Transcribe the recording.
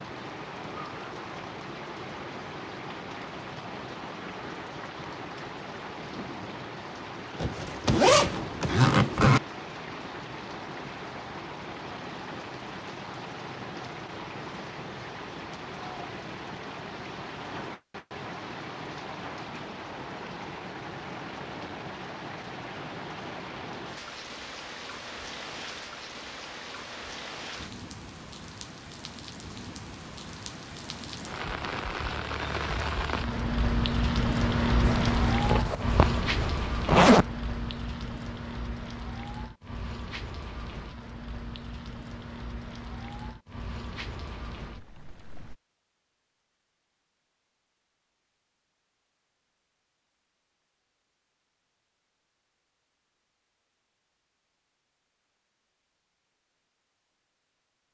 (no speech)